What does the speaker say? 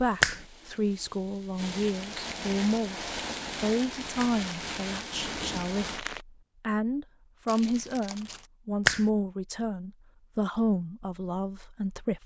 back 70 long years or more, all the time the latch shall lift, and from his urn once more return the home of love and thrift.